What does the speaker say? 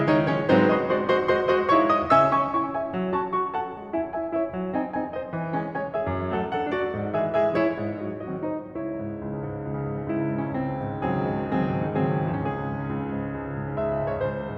(no speech)